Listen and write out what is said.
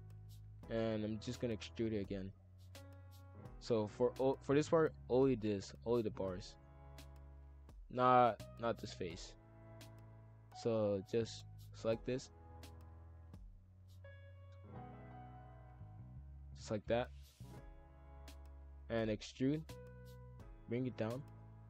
and I'm just gonna extrude it again. So for this part, only the bars, not this face. So just select this, just like that, and extrude. Bring it down